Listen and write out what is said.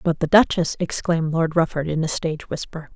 "But the Duchess," exclaimed Lord Rufford in a stage whisper.